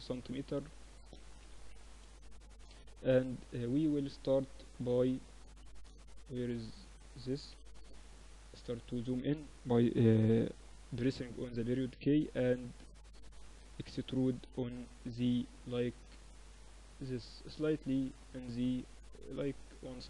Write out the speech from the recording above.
centimeter, and we will start by, where is this, start to zoom in by pressing on the period key and extrude on the like this slightly in the like 1